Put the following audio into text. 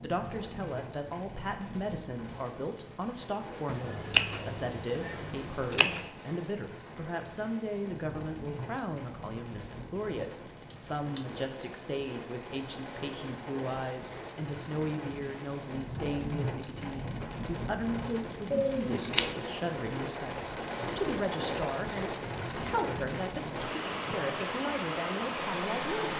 The doctors tell us that all patent medicines are built on a stock formula: a sedative, a purge, and a bitter. Perhaps someday the government will crown a colyumist laureate, some majestic sage with ancient patient blue eyes and a snowy beard nobly stained with nicotine, whose utterances will be heeded with shuddering respect. To the registrar, and tell her that this cheap carriage is lighter than your catalog weight.